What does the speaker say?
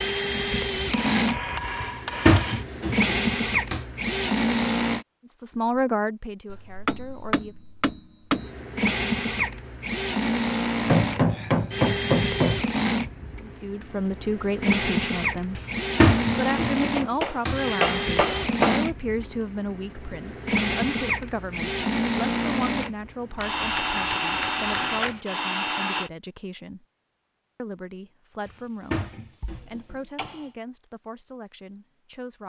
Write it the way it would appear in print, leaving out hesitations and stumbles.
It's the small regard paid to a character or the... ensued from the too great limitation of them. But after making all proper allowances, Will appears to have been a weak prince, and unfit for government, less for want of natural parts and capacity than of solid judgment and a good education. For liberty, fled from Rome, and protesting against the forced election, chose